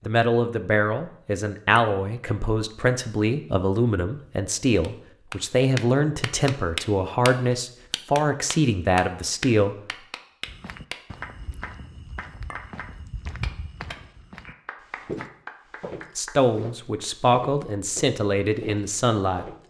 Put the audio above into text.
The metal of the barrel is an alloy composed principally of aluminum and steel, which they have learned to temper to a hardness far exceeding that of the steel. Stones which sparkled and scintillated in the sunlight.